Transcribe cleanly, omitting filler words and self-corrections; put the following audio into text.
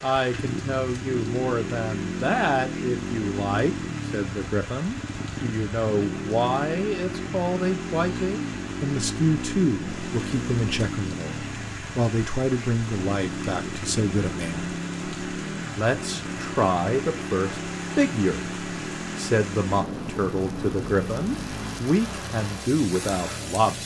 I can tell you more than that if you like, said the Griffin. Do you know why it's called a whiting? And the stew, too, will keep them in check a little, while they try to bring the life back to so good a man. Let's try the first figure, said the Mock Turtle to the Griffin. We can do without lobster.